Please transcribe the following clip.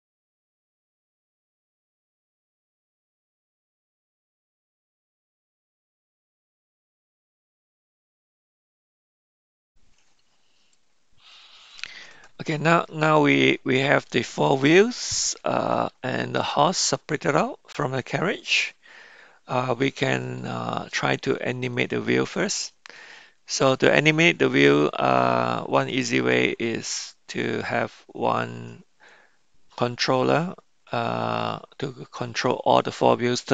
Okay, now we have the four wheels and the horse separated out from the carriage. We can try to animate the wheel first. So to animate the wheel, one easy way is to have one controller to control all the four wheels